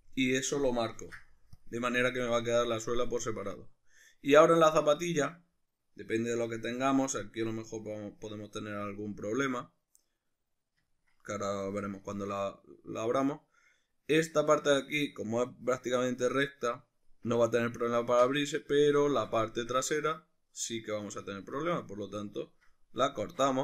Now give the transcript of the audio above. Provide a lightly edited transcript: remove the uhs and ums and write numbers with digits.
y eso lo marco, de manera que me va a quedar la suela por separado. Y ahora en la zapatilla, depende de lo que tengamos, aquí a lo mejor podemos tener algún problema, que ahora veremos cuando la abramos. Esta parte de aquí, como es prácticamente recta, no va a tener problema para abrirse, pero la parte trasera sí que vamos a tener problemas, por lo tanto la cortamos.